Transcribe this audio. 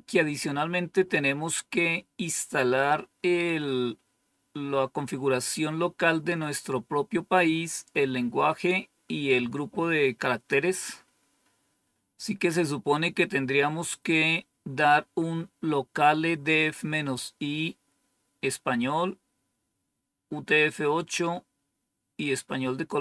que adicionalmente tenemos que instalar la configuración local de nuestro propio país, el lenguaje y el grupo de caracteres. Así que se supone que tendríamos que dar un locale def-i español, UTF-8 y español de Colombia.